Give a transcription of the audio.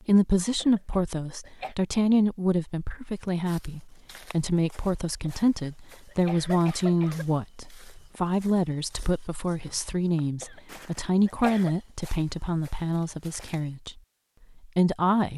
In the position of Porthos, D'Artagnan would have been perfectly happy, and to make Porthos contented, there was wanting, what? 5 letters to put before his 3 names, a tiny coronet to paint upon the panels of his carriage. And I,